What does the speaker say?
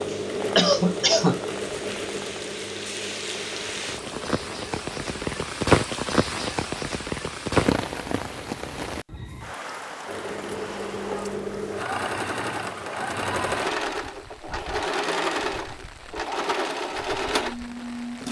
(no speech)